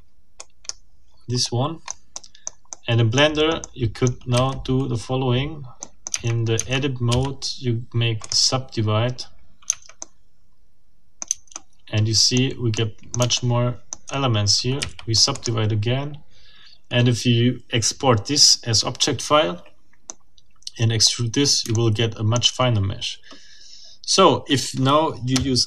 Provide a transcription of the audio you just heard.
this one. And in Blender you could now do the following. In the edit mode you make subdivide, and you see we get much more elements here. We subdivide again, and if you export this as object file and extrude this, you will get a much finer mesh. So if now you use